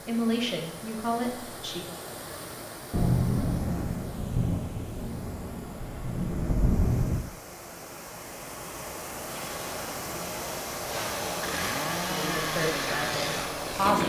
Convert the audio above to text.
Immolation, you call it, Chief. Positive.